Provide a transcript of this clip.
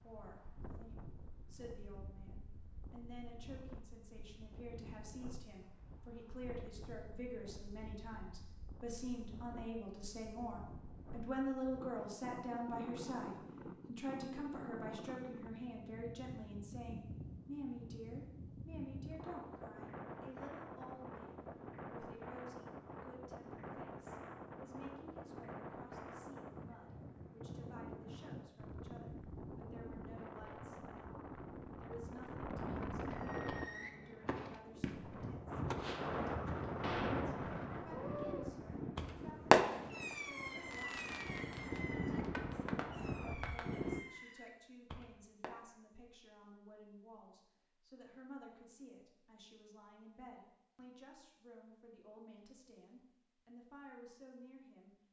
"Poor thing!" said the old man, and then a choking sensation appeared to have seized him, for he cleared his throat vigorously many times, but seemed unable to say more; and when the little girl sat down by her side and tried to comfort her by stroking her hand very gently and saying, "Mammy dear, don't cry," a little old man with a rosy good tempered face was making his way across the sea of mud which divided the ships from each other. But there were no lights now. There was nothing to pass time with them during the rather sleepy days. "Come back again, sir, you found the money. They were very lucky." Indeed he said so. For this she took 2 pins and fastened the picture on the wooden walls, so that her mother could see it as she was lying in bed. Only just room for the old man to stand, and the fire was so near him